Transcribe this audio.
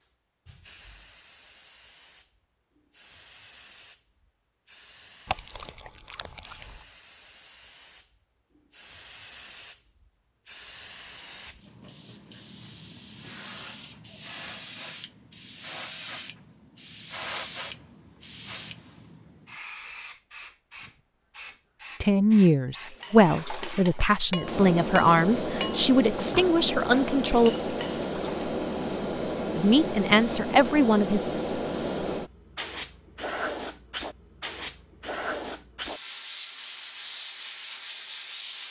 10 years. Well, with a passionate fling of her arms, she would extinguish her uncontrollable meet and answer every one of his.